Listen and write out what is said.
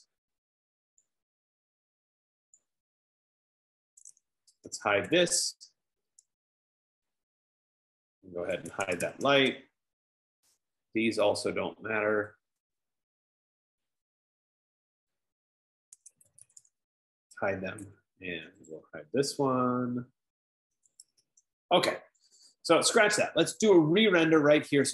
Let's hide this. Go ahead and hide that light. These also don't matter. Hide them, and we'll hide this one. Okay, so scratch that. Let's do a re-render right here.